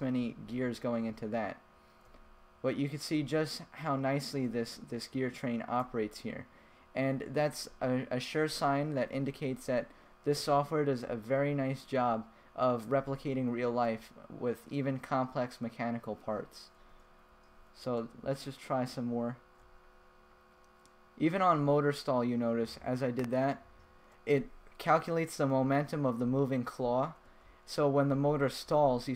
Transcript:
many gears going into that. But you can see just how nicely this gear train operates here. And that's a sure sign that indicates that this software does a very nice job of replicating real life with even complex mechanical parts. So let's just try some more. Even on motor stall, you notice as I did that, it calculates the momentum of the moving claw. So when the motor stalls, you